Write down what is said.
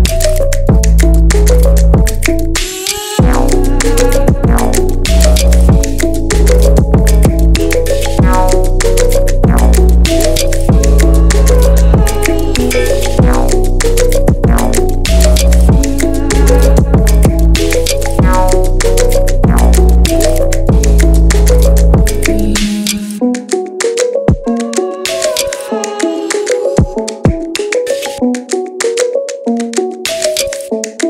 (no speech)